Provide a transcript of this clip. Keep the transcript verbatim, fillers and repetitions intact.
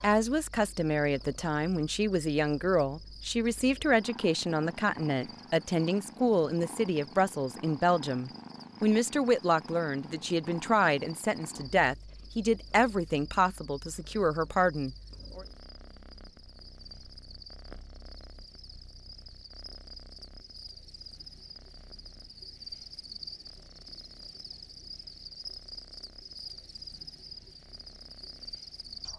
As was customary at the time when she was a young girl, she received her education on the continent, attending school in the city of Brussels in Belgium. When Mister Whitlock learned that she had been tried and sentenced to death, he did everything possible to secure her pardon.